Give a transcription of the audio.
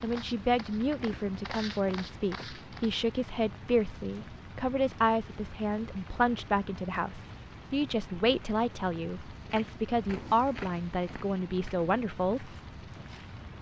and when she begged mutely for him to come forward and speak, he shook his head fiercely, covered his eyes with his hand, and plunged back into the house. "You just wait till I tell you! And it's because you are blind that it's goin' to be so wonderful."